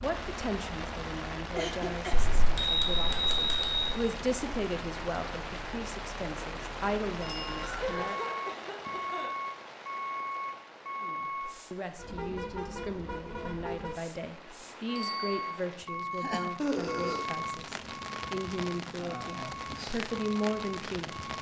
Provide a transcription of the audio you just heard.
What potentials did a man who a generous assistant of good offices, who has dissipated his wealth in caprice expenses, idle vanities, the rest he used indiscriminately by night or by day. These great virtues were balanced by great prices: inhuman cruelty, perfidy more than punity,